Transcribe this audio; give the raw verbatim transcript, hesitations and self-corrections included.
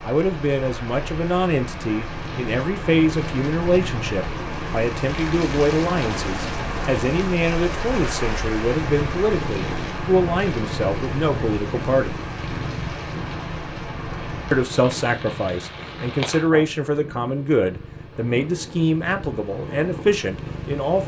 I would have been as much of a non-entity in every phase of human relationship by attempting to avoid alliances as any man of the twentieth century would have been politically who aligned himself with no political party. Of self-sacrifice and consideration for the common good that made the scheme applicable and efficient in all